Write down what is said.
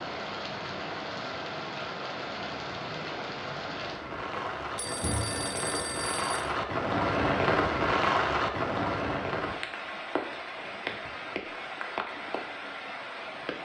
(no speech)